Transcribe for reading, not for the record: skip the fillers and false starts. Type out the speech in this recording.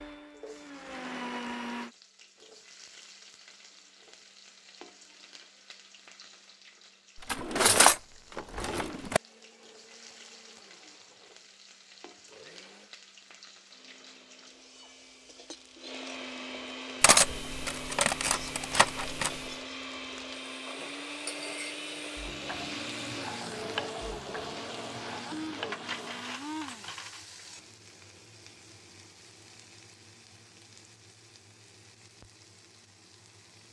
(no speech)